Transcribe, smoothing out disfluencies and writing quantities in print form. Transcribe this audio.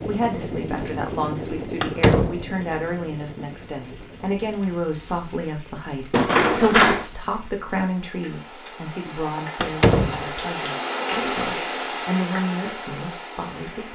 We had to sleep after that long sweep through the air, but we turned out early enough next day. And again we rose softly up the height, till we could top the crowning trees and see the broad, clear view of our pleasure, and the one nearest me followed his